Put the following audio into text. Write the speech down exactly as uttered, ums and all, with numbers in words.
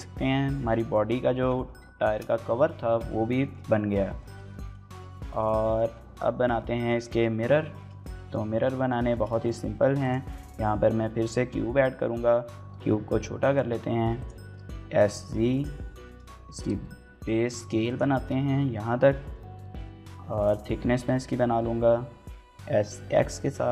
सकते हैं हमारी बॉडी का जो टायर का कवर था वो भी बन गया। और अब बनाते हैं इसके मिरर। तो मिरर बनाने बहुत ही सिंपल हैं। यहाँ पर मैं फिर से क्यूब ऐड करूँगा। क्यूब को छोटा कर लेते हैं, एस जी इसकी बेस स्केल बनाते हैं यहाँ तक, और थिकनेस में इसकी बना लूँगा एस एक्स के साथ।